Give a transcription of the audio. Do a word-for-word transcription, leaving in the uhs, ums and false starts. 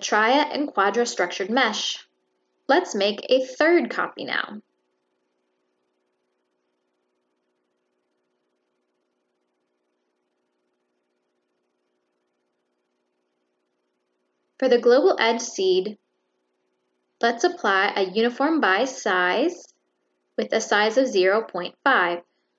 Tria and Quadra structured mesh. Let's make a third copy now. For the global edge seed, let's apply a uniform by size with a size of zero point five.